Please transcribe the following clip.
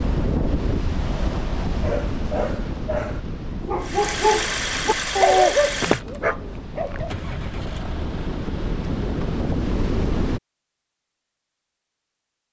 (no speech)